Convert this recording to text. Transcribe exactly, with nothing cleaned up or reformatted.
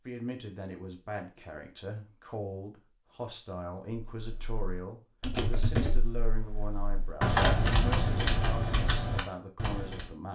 be admitted that it was bad character, cold, hostile, inquisitorial, with a sinister lowering of one eyebrow, and merciless hardness about the corners of the mouth.